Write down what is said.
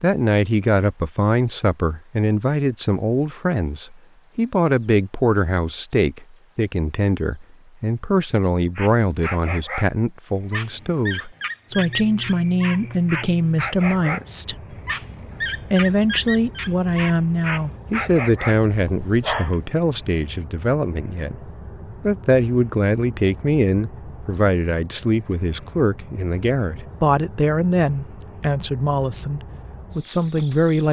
That night he got up a fine supper and invited some old friends. He bought a big porterhouse steak, thick and tender, and personally broiled it on his patent folding stove. So I changed my name and became Mr. Myers. And eventually what I am now. He said the town hadn't reached the hotel stage of development yet, but that he would gladly take me in, provided I'd sleep with his clerk in the garret. Bought it there and then, answered Mollison, with something very like